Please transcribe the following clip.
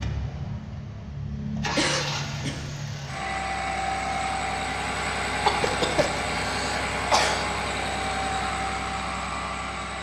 (no speech)